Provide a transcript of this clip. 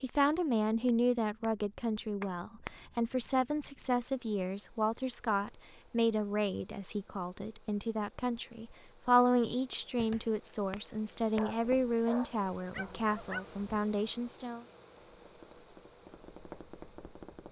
He found a man who knew that rugged country well, and for 7 successive years Walter Scott made a raid, as he called it, into that country, following each stream to its source and studying every ruined tower or castle from foundation stone